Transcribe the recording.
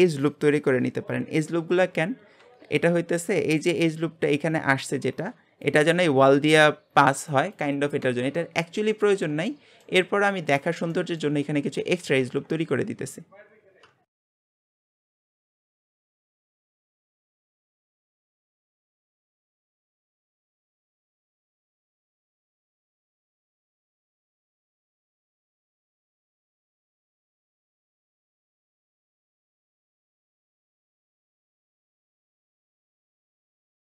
Age loop তৈরি করে নিতে পারেন। এজ লুপগুলো কেন? এটা হইতেছে এই যে এজ লুপটা এখানে আসছে যেটা, এটা যেন এই ওয়াল দিয়া পাস হয় কাইন্ড অফ, এটার জন্য। এটার অ্যাকচুয়ালি প্রয়োজন নাই, এরপর আমি দেখার সৌন্দর্যের জন্য এখানে কিছু এক্সট্রা এজ লুপ তৈরি করে দিতেছি।